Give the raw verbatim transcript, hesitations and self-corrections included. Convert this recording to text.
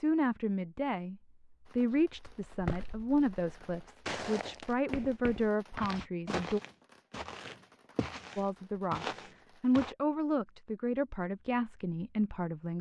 Soon after midday, they reached the summit of one of those cliffs, which, bright with the verdure of palm trees and walls of the rock, and which overlooked the greater part of Gascony and part of Languedoc.